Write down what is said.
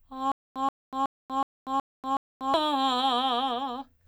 (no speech)